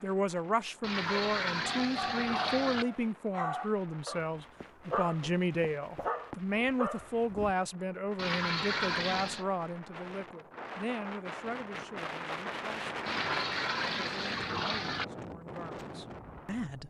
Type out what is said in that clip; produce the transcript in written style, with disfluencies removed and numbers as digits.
There was a rush from the door, and 2, 3, 4 leaping forms hurled themselves upon Jimmy Dale. The man with the full glass bent over him and dipped a glass rod into the liquid. Then, with a shrug of his shoulders, he clasped his torn garments. Mad.